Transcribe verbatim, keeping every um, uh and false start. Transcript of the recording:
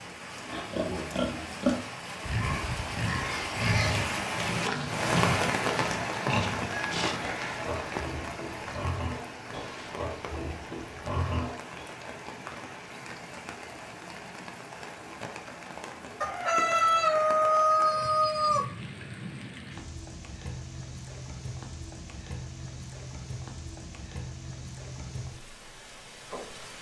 (no speech)